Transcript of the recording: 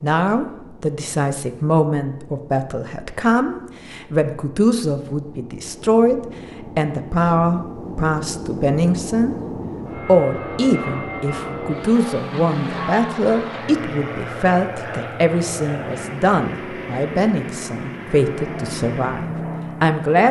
Now the decisive moment of battle had come, when Kutuzov would be destroyed and the power passed to Bennigsen, or even if Kutuzov won the battle, it would be felt that everything was done by Bennigsen, fated to survive. I'm glad